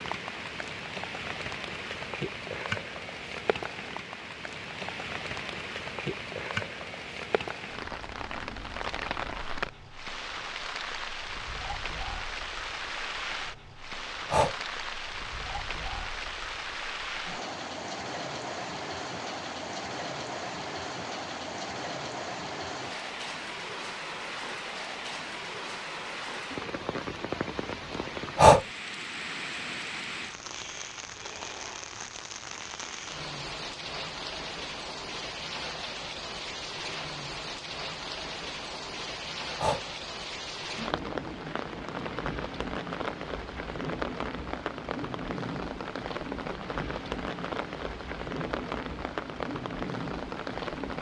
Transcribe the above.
(no speech)